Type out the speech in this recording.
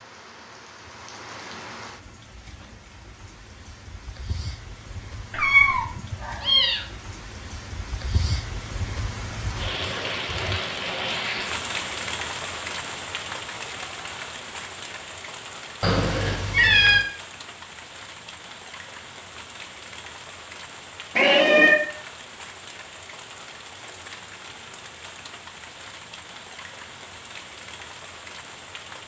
(no speech)